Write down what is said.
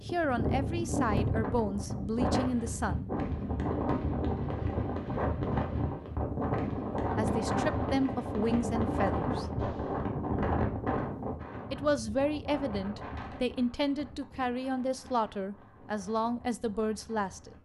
Here on every side are bones bleaching in the sun. As they stripped them of wings and feathers. It was very evident they intended to carry on their slaughter as long as the birds lasted.